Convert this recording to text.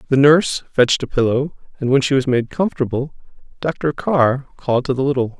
The nurse fetched a pillow, and when she was made comfortable, Dr. Carr called to the little